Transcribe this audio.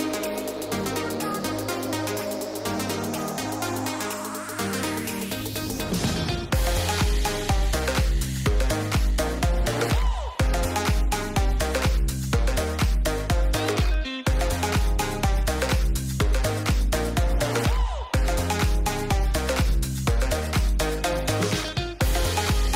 (no speech)